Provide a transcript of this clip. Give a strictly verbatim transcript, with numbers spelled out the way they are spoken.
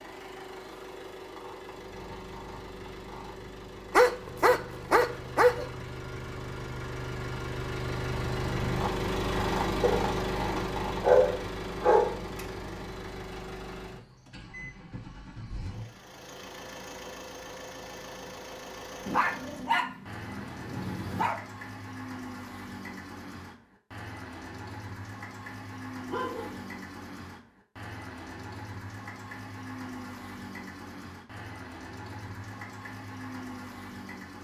(no speech)